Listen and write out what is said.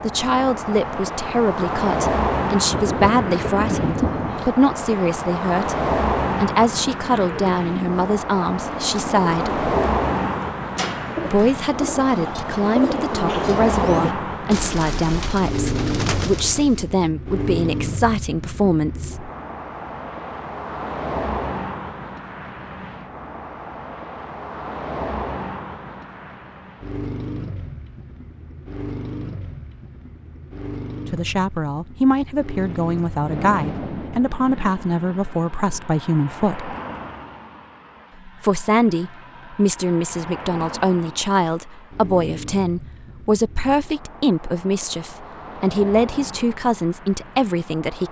The child's lip was terribly cut, and she was badly frightened, but not seriously hurt, and as she cuddled down in her mother's arms she sighed. Boys had decided to climb to the top of the reservoir and slide down the pipes, which seemed to them would be an exciting performance. To the chaparral, he might have appeared going without a guide, and upon a path never before pressed by human foot. For Sandy, Mr. and Mrs. McDonald's only child, a boy of 10, was a perfect imp of mischief, and he led his two cousins into everything that he